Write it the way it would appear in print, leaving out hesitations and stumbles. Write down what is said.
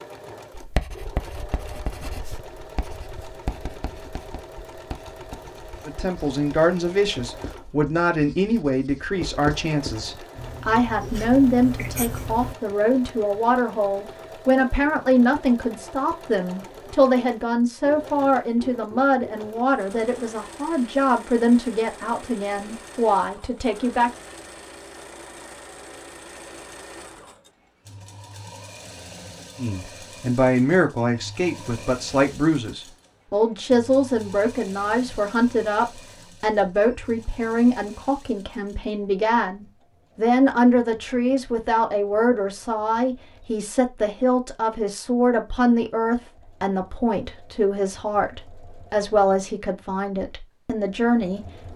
The temples and gardens of Ishus would not in any way decrease our chances. I have known them to take off the road to a waterhole, when apparently nothing could stop them, till they had gone so far into the mud and water that it was a hard job for them to get out again. Why, to take you back? And by a miracle I escaped with but slight bruises. Old chisels and broken knives were hunted up, and a boat repairing and caulking campaign began. Then, under the trees, without a word or sigh, he set the hilt of his sword upon the earth and the point to his heart, as well as he could find it. In the journey,